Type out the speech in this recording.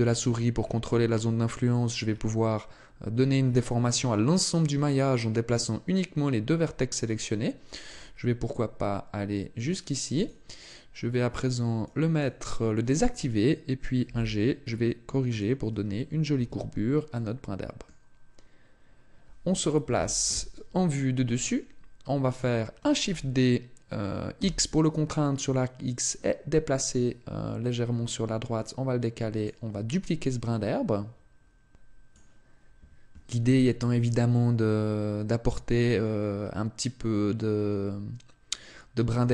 de la souris pour contrôler la zone d'influence, je vais pouvoir donner une déformation à l'ensemble du maillage en déplaçant uniquement les 2 vertex sélectionnés. Je vais pourquoi pas aller jusqu'ici. Je vais à présent le désactiver et puis un G, je vais corriger pour donner une jolie courbure à notre brin d'herbe. On se replace en vue de dessus. On va faire un Shift D, X pour le contraindre sur l'arc X et déplacer légèrement sur la droite. On va le décaler, on va dupliquer ce brin d'herbe. L'idée étant évidemment d'apporter un petit peu de brin d'herbe